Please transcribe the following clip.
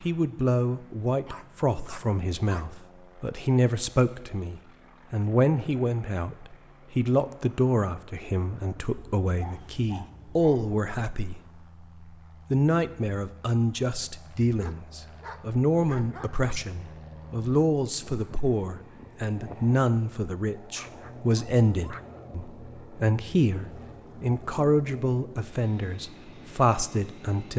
He would blow white froth from his mouth, but he never spoke to me, and when he went out, he locked the door after him and took away the key. All were happy. The nightmare of unjust dealings, of Norman oppression, of laws for the poor and none for the rich, was ended, and here incorrigible offenders fasted until